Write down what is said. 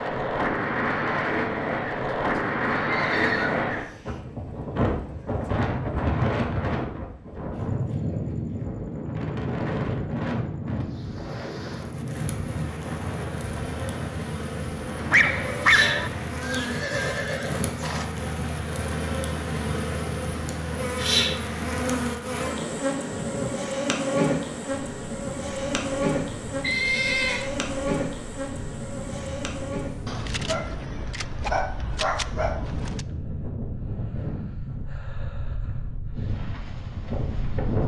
(no speech)